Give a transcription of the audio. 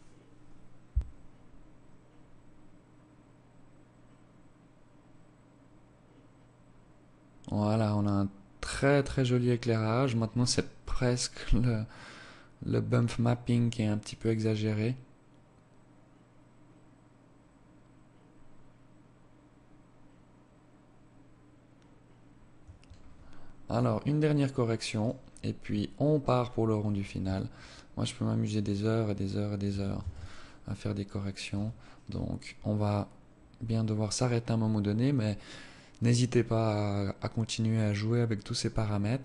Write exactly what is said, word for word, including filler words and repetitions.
Voilà, on a un très très joli éclairage. Maintenant c'est presque le, le bump mapping qui est un petit peu exagéré. Alors une dernière correction et puis on part pour le rendu final. Moi je peux m'amuser des heures et des heures et des heures à faire des corrections. Donc on va bien devoir s'arrêter à un moment donné, mais n'hésitez pas à, à continuer à jouer avec tous ces paramètres.